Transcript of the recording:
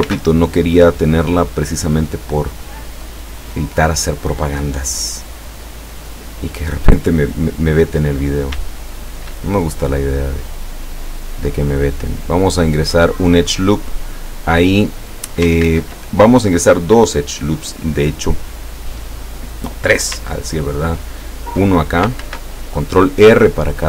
Repito, no quería tenerla precisamente por evitar hacer propagandas y que de repente me veten el video. No me gusta la idea de que me veten. Vamos a ingresar un edge loop ahí. Vamos a ingresar 2 edge loops, de hecho, no, 3 a decir verdad. Uno acá, control R para cada